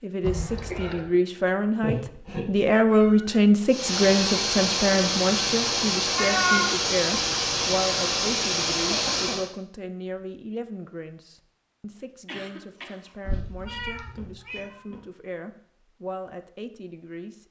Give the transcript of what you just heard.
If it is 60 degrees Fahrenheit, the air will retain 6 grains of transparent moisture to the square feet of air, while at 80 degrees it will contain nearly 11 grains. 6 grains of transparent moisture to the square foot of air, while at 80 degrees